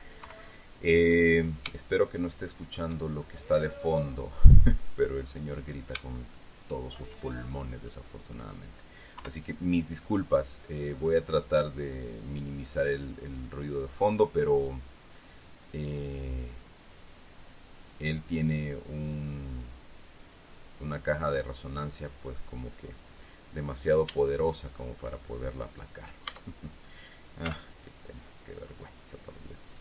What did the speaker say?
Espero que no esté escuchando lo que está de fondo, pero el señor grita con todos sus pulmones desafortunadamente. Así que mis disculpas, voy a tratar de minimizar el ruido de fondo, pero él tiene una caja de resonancia pues como que demasiado poderosa como para poderla aplacar. Qué pena, qué vergüenza, por Dios.